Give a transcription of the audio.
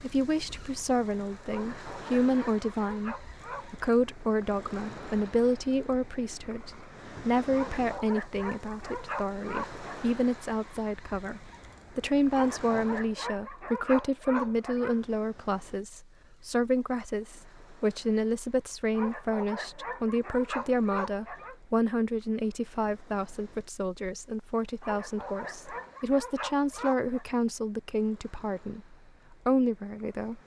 If you wish to preserve an old thing, human or divine, a code or a dogma, an ability or a priesthood, never repair anything about it thoroughly, even its outside cover. The train bands were a militia, recruited from the middle and lower classes, serving gratis, which in Elizabeth's reign furnished, on the approach of the Armada, 185,000 foot soldiers and 40,000 horse. It was the Chancellor who counselled the king to pardon. Only rarely, though.